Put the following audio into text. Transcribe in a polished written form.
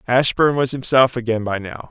Ashburn was himself again by now.